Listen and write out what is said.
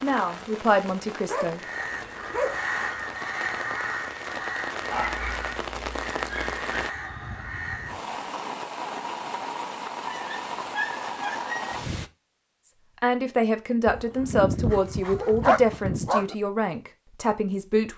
"Now," replied Monte Cristo. "And if they have conducted themselves towards you with all the deference due to your rank," tapping his boot